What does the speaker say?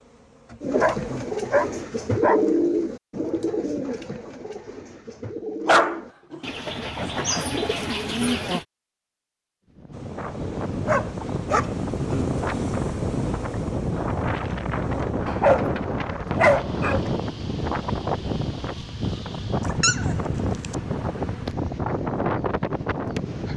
(no speech)